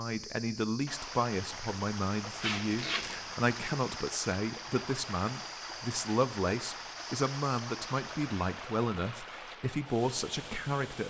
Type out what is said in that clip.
hide any the least bias upon my mind from you, and I cannot but say, that this man, this Lovelace, is a man that might be liked well enough, if he bore such a character